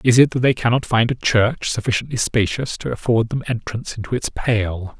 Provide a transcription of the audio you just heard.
Is it that they cannot find a church sufficiently spacious to afford them entrance into its pale?